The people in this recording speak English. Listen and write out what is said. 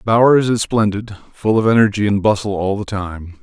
Bowers is splendid, full of energy and bustle all the time.